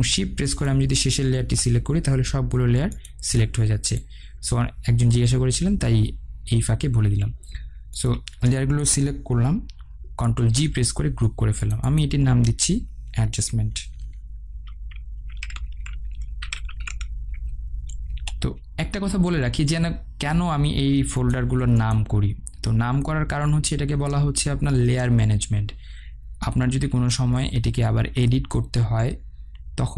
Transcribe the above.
Shift press করে আমি যদি শেষের লেয়ারটি সিলেক্ট করি তাহলে সবগুলো লেয়ার সিলেক্ট হয়ে যাচ্ছে। সো একজন জিজ্ঞাসা করেছিলেন তাই এই ফাঁকে বলে দিলাম। সো লেয়ারগুলো সিলেক্ট করলাম, কন্ট্রোল জি প্রেস করে গ্রুপ করে ফেললাম। আমি এটির নাম দিচ্ছি অ্যাডজাস্টমেন্ট। তো একটা কথা বলে রাখি যে কেন আমি এই ফোল্ডারগুলোর নাম করি। তো নাম করার কারণ হচ্ছে এটাকে বলা হচ্ছে আপনার লেয়ার ম্যানেজমেন্ট। আপনার যদি কোনো সময় এটিকে আবার এডিট করতে হয় তখন